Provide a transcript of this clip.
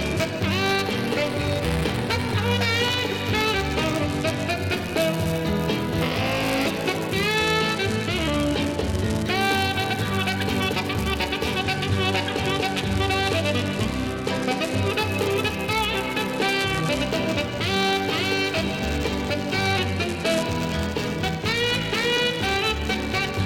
(no speech)